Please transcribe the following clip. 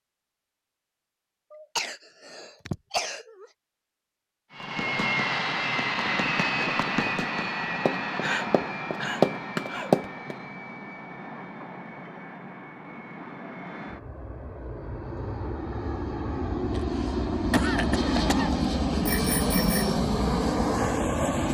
(no speech)